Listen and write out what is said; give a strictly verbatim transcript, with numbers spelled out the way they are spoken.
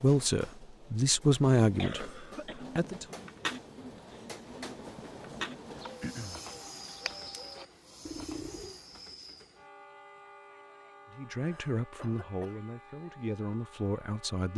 Well, sir, this was my argument. At the time... He dragged her up from the hole and they fell together on the floor outside the